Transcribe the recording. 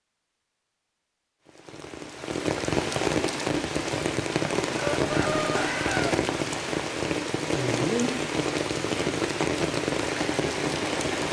(no speech)